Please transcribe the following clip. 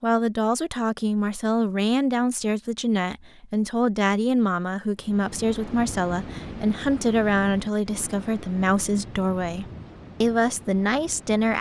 While the dolls were talking, Marcella ran downstairs with Jeanette and told Daddy and Mama, who came upstairs with Marcella, and hunted around until they discovered the mouse's doorway. They gave us the nice dinner